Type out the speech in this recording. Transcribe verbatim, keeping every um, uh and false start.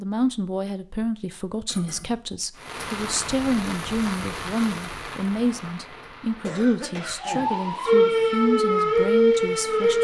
The mountain boy had apparently forgotten his captors. He was staring and jeering with wonder, amazement, incredulity, struggling through the fumes in his brain to his flushed